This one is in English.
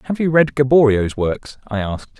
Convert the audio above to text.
"Have you read Gaborio's works?" I asked.